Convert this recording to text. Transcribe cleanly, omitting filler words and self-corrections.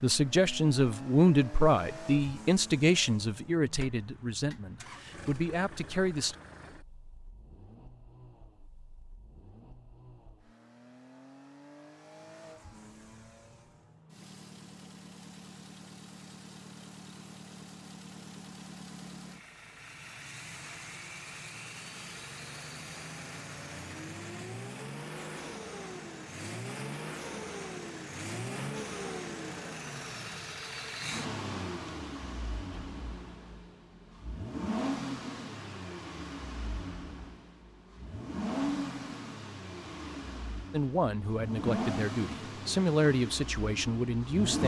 the suggestions of wounded pride, the instigations of irritated resentment, would be apt to carry this. Than one who had neglected their duty. Similarity of situation would induce them